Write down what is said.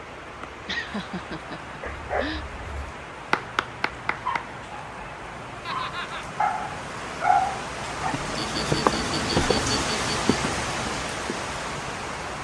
(no speech)